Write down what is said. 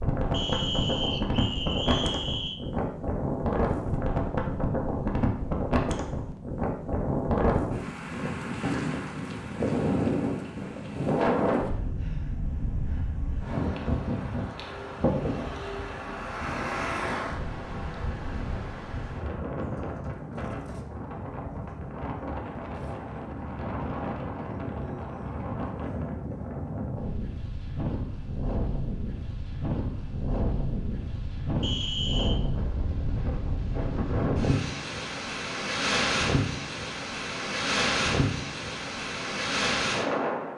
(no speech)